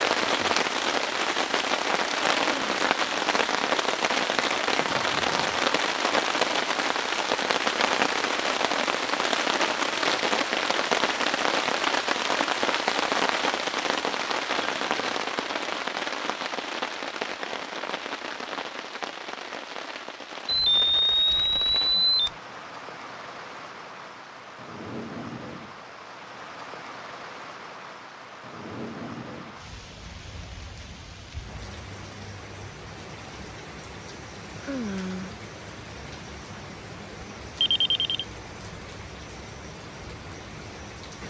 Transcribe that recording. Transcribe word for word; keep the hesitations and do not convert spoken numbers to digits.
Hmm.